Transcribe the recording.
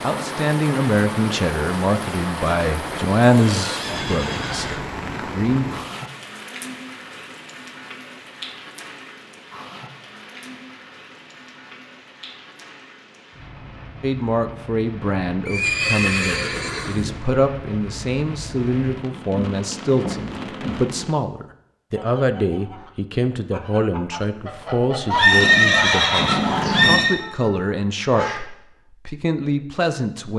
Outstanding American Cheddar, marketed by Joanna's Brothers. Green. Trademark for a brand of Camembert. It is put up in the same cylindrical form as Stilton, but smaller. The other day, he came to the hall and tried to force his way into the house. Chocolate color and sharp, piquantly pleasant when